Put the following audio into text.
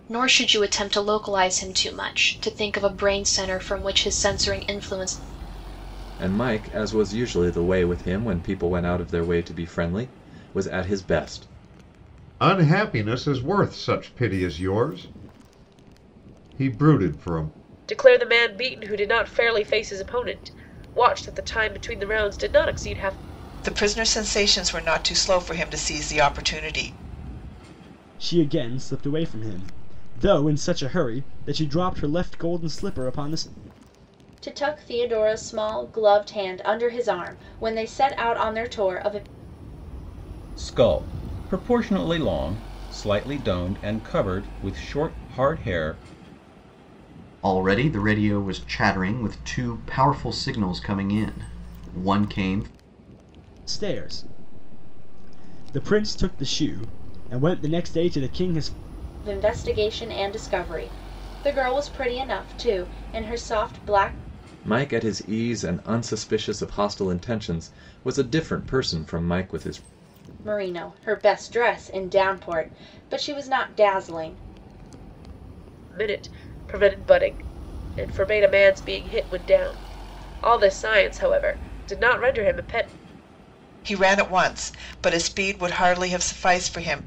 Nor should you attempt to localize him too much, to think of a brain center from which his censoring influence... And Mike, as was usually the way with him when people went out of their way to be friendly, was at his best. Unhappiness is worth such pity as yours. He brooded for a... Declare the man beaten who did not fairly face his opponent. Watched that the time between the rounds did not exceed half... The prisoner's sensations were not too slow for him to seize the opportunity. She again slipped away from him, though in such a hurry that she dropped her left golden slipper upon the... To tuck Theodora's small, gloved hand under his arm when they set out on their tour of a... Skull, proportionately long, slightly domed and covered with short, hard hair. Already the radio was chattering with two powerful signals coming in. One came... Stairs. The prince took the shoe and went the next day to the king his... Investigation and discovery. The girl was pretty enough, too, in her soft black... Mike at his ease and unsuspicious of hostile intentions was a different person from Mike with his... Merino, her best dress in Downport, but she was not dazzling. Minute prevented butting, and forbade a man's being hit when down. All this science, however, did not render him a pet. He ran at once, but his speed would hardly have sufficed for him.